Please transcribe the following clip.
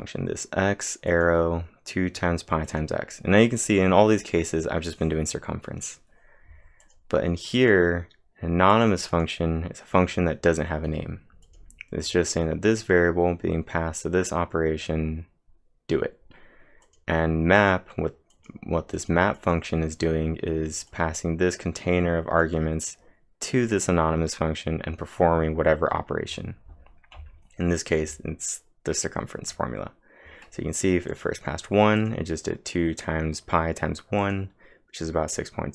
function, this x arrow 2 times pi times x. And now you can see in all these cases, I've just been doing circumference. But in here, an anonymous function is a function that doesn't have a name. It's just saying that this variable being passed to this operation, do it. And map, what this map function is doing is passing this container of arguments to this anonymous function and performing whatever operation. In this case, it's the circumference formula. So you can see if it first passed 1, it just did 2 times pi times 1, which is about 6.2.